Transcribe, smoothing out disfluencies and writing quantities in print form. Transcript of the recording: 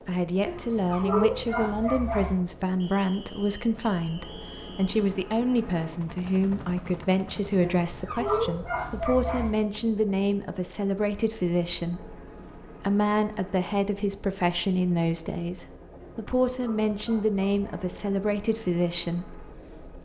I had yet to learn in which of the London prisons Van Brandt was confined, and she was the only person to whom I could venture to address the question. The porter mentioned the name of a celebrated physician, a man at the head of his profession in those days.